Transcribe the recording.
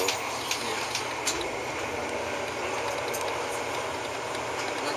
(no speech)